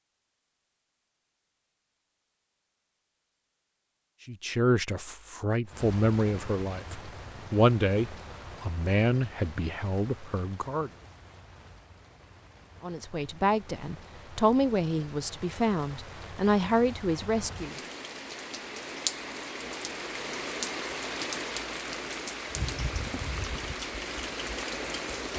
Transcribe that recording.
She cherished a frightful memory of her life. One day, a man had beheld her garden. On its way to Baghdad, told me where he was to be found, and I hurried to his rescue.